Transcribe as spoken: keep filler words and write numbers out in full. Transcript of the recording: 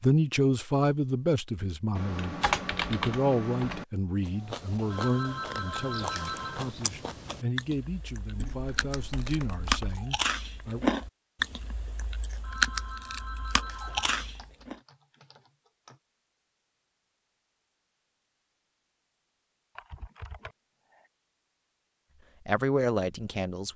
Then he chose five of the best of his Mamelukes, who could all write and read, and were learned, intelligent, accomplished, and he gave each of them five thousand dinars, saying, I Everywhere lighting candles